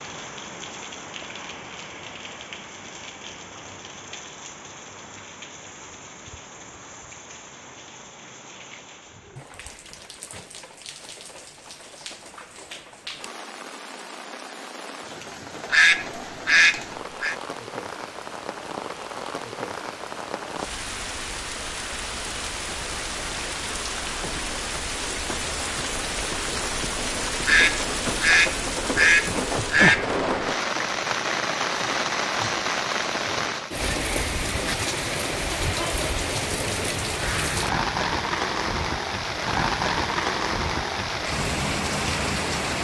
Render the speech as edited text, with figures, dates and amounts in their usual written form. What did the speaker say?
(no speech)